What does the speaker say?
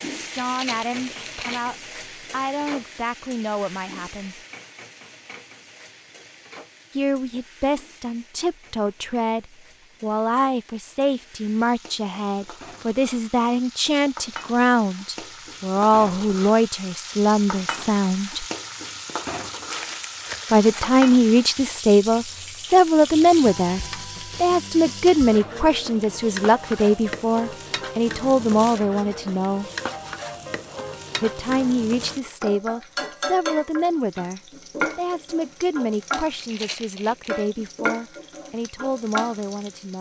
John, Adam, come out. I don't exactly know what might happen. Here we had best on tiptoe tread, while I for safety march ahead, for this is that enchanted ground, where all who loiter slumber sound. By the time he reached the stable, several of the men were there. They asked him a good many questions as to his luck the day before, and he told them all they wanted to know. By the time he reached the stable, several of the men were there. They asked him a good many questions as to his luck the day before, and he told them all they wanted to know.